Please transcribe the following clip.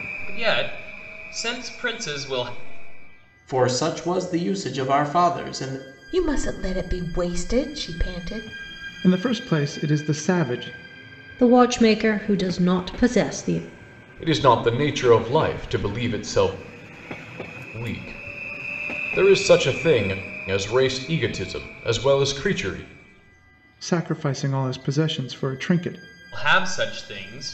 But yet, since princes will... For such was the usage of our fathers, and... You mustn't let it be wasted, she panted. In the first place, it is the savage, the watchmaker, who does not possess the... It is not the nature of life to believe itself weak. There is such a thing as race egotism, as well as creature, sacrificing all his possessions for a trinket. Have such things,